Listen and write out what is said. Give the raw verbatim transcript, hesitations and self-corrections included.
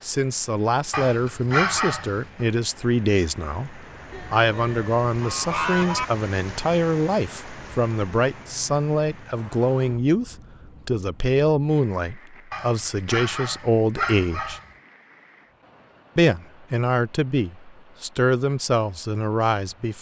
Since the last letter from your sister, it is three days now, I have undergone the sufferings of an entire life, from the bright sunlight of glowing youth to the pale moonlight of sagacious old age. Ben and are to be stir themselves and arise before